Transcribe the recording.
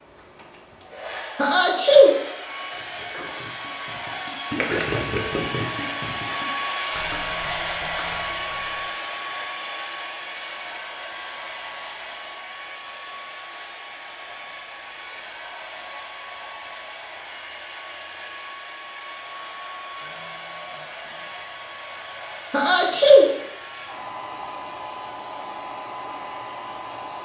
Achoo! Achoo!